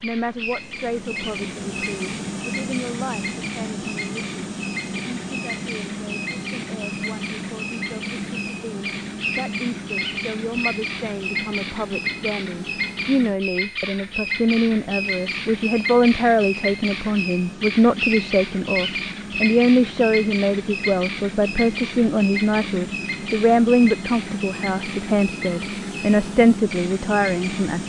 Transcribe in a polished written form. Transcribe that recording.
No matter what strait or poverty you feel, or even your life depends on your wishes, you seek out here in the distant air of one who calls himself the Super Being. That instant shall your mother's shame become a public scandal. You know me, but of parsimony and avarice, which he had voluntarily taken upon him, was not to be shaken off, and the only show he made of his wealth was by purchasing on his knighthood the rambling but comfortable house at Hampstead, and ostensibly retiring from active